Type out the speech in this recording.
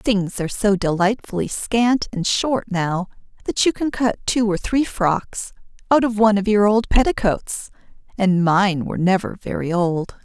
Things are so delightfully scant and short now that you can cut 2 or 3 frocks out of one of your old petticoats, and mine were never very old.